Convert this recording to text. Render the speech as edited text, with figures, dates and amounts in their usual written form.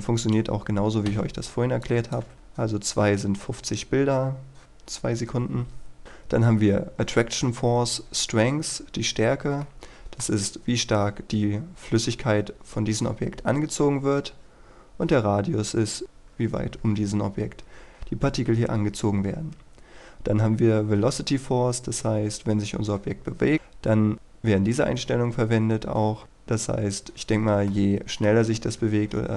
Funktioniert auch genauso, wie ich euch das vorhin erklärt habe. Also 2 sind 50 Bilder, 2 Sekunden. Dann haben wir Attraction Force Strength, die Stärke. Das ist, wie stark die Flüssigkeit von diesem Objekt angezogen wird. Und der Radius ist, wie weit um diesen Objekt die Partikel hier angezogen werden. Dann haben wir Velocity Force, das heißt, wenn sich unser Objekt bewegt, dann werden diese Einstellungen verwendet auch. Das heißt, ich denke mal, je schneller sich das bewegt oder